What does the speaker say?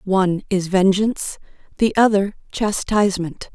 One is vengeance, the other chastisement.